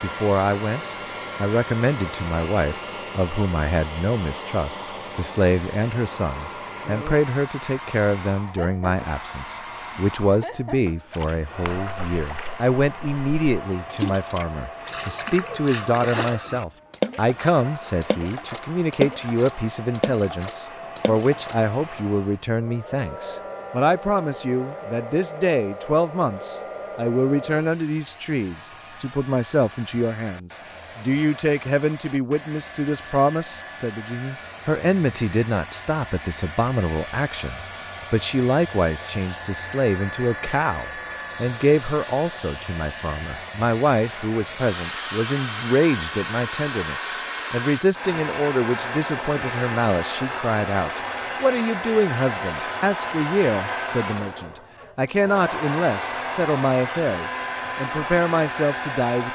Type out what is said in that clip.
Before I went, I recommended to my wife, of whom I had no mistrust, the slave and her son, and prayed her to take care of them during my absence, which was to be for a whole year. I went immediately to my farmer, to speak to his daughter myself. "I come," said he, "to communicate to you a piece of intelligence, for which I hope you will return me thanks. But I promise you that this day 12 months I will return under these trees to put myself into your hands." "Do you take heaven to be witness to this promise?" said the genie. Her enmity did not stop at this abominable action, but she likewise changed the slave into a cow, and gave her also to my farmer. My wife, who was present, was enraged at my tenderness, and resisting an order which disappointed her malice, she cried out, "What are you doing, husband?" "Ask a year," said the merchant. "I cannot in less settle my affairs, and prepare myself to die with